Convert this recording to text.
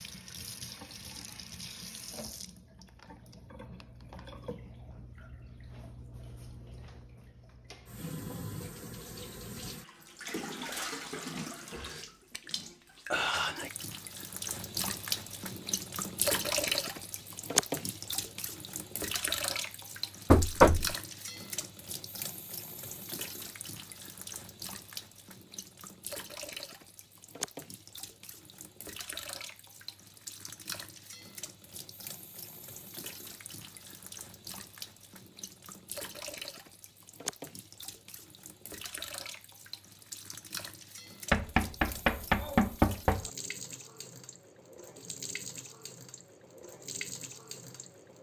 (no speech)